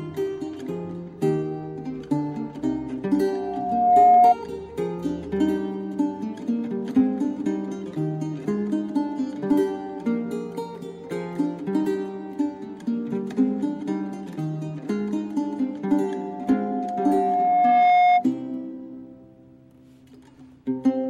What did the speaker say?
(no speech)